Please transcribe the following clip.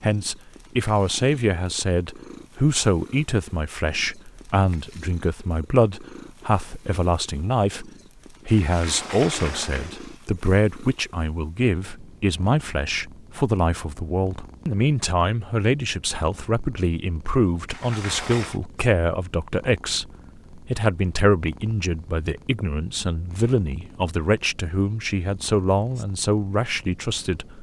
Hence, if our Saviour has said, Whoso eateth my flesh, and drinketh my blood, hath everlasting life, he has also said, The bread which I will give is my flesh, for the life of the world. In the meantime, her ladyship's health rapidly improved under the skilful care of Dr. X. It had been terribly injured by the ignorance and villainy of the wretch to whom she had so long and so rashly trusted.